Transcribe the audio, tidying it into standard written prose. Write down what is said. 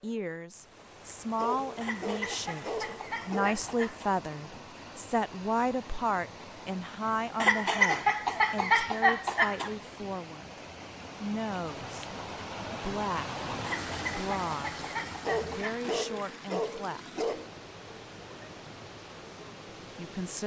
Ears small and V-shaped, nicely feathered, set wide apart and high on the head and carried slightly forward. Nose black, broad, very short and flat. You consider